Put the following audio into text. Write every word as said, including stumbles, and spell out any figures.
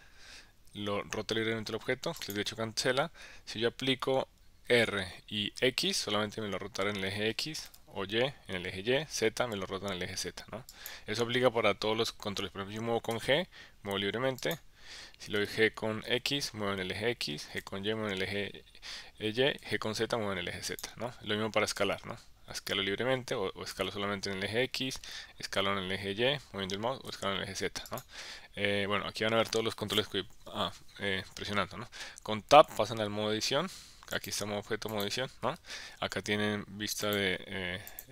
lo roto libremente el objeto, clic derecho cancela. Si yo aplico R y X, solamente me lo rotará en el eje X, o Y en el eje Y, Z me lo rota en el eje Z, ¿no? Eso aplica para todos los controles. Por ejemplo, si yo muevo con G, muevo libremente. Si lo doy G con X, muevo en el eje X, G con Y, muevo en el eje Y, G con Z, muevo en el eje Z, ¿no? Lo mismo para escalar, ¿no? Escalo libremente, o, o escalo solamente en el eje X, escalo en el eje Y, moviendo el mouse, o escalo en el eje Z, ¿no? Eh, bueno, aquí van a ver todos los controles que voy ah, eh, presionando, ¿no? Con Tab pasan al modo edición. Aquí está modo objeto, modo edición, ¿no? Acá tienen vista de eh,